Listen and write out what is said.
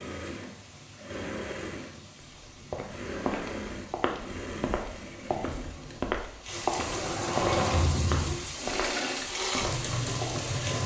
(no speech)